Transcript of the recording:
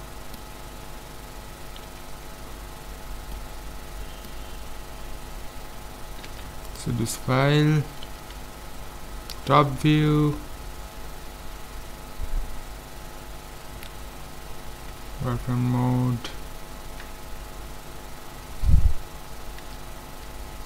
So this file, top view, weapon mode,